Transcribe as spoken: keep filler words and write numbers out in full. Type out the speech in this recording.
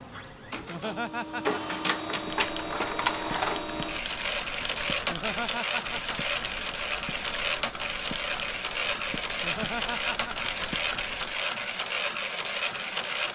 (no speech)